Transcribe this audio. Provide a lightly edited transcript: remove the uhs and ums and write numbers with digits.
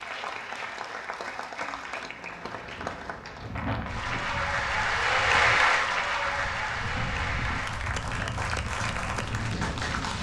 (no speech)